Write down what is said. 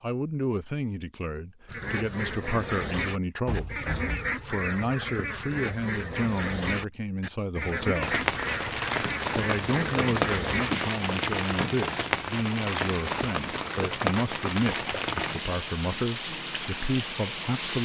"I wouldn't do a thing," he declared, "to get Mr. Parker into any trouble, for a nicer, freer-handed gentleman never came inside the hotel. But I don't know as there's much harm in showing you this, being as you're a friend, for I must admit, Mr. Parker muttered, the piece of absolute